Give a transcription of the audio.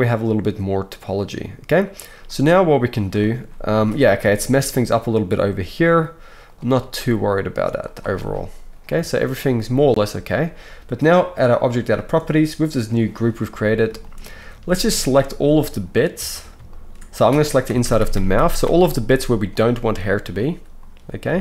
we have a little bit more topology. Okay, so now what we can do, it's messed things up a little bit over here. I'm not too worried about that overall. Okay, so everything's more or less okay. But now at our object data properties, with this new group we've created, let's just select all of the bits. So I'm going to select the inside of the mouth. So all of the bits where we don't want hair to be. Okay.